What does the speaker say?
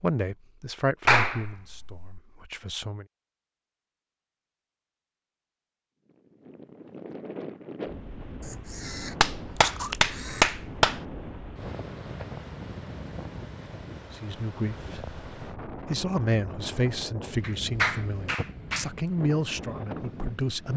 One day, this frightful human storm, which for so many sees new grief. He saw a man whose face and figure seemed familiar. Sucking meal straw that would produce